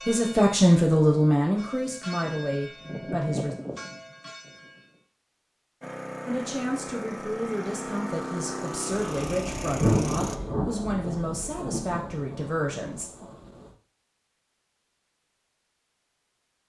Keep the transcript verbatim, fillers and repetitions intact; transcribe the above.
His affection for the little man increased mightily, but his and a chance to reprove or discomfit his absurdly rich brother-in-law was one of his most satisfactory diversions.